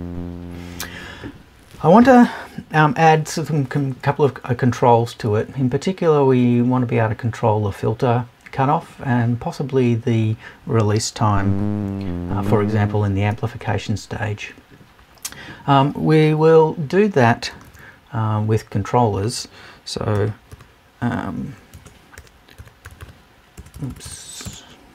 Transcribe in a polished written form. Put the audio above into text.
I want to add a couple of controls to it. In particular, we want to be able to control the filter cutoff and possibly the release time, for example in the amplification stage. We will do that with controllers. So oops.